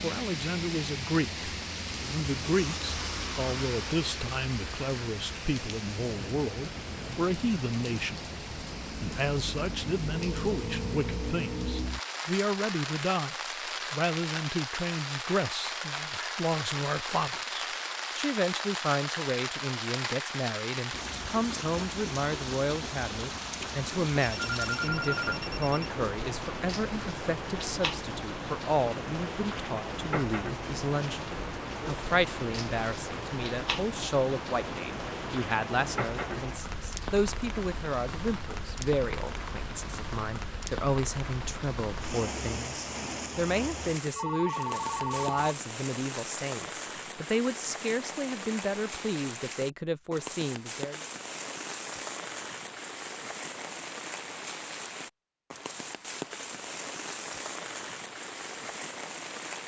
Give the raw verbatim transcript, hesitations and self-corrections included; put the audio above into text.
Well, Alexander was a Greek, and the Greeks, although at this time the cleverest people in the whole world, were a heathen nation, and as such did many foolish and wicked things. We are ready to die, rather than to transgress the laws of our fathers. She eventually finds her way to India and gets married, and comes home to admire the Royal Academy, and to imagine that an indifferent prawn curry is forever an effective substitute for all that we have been taught to believe is luncheon. How frightfully embarrassing to meet a whole shoal of whitemade you had last known at Prince's. Those people with her are the Wimples, very old acquaintances of mine. They're always having trouble, poor things. There may have been disillusionments in the lives of the medieval saints, but they would scarcely have been better pleased if they could have foreseen that their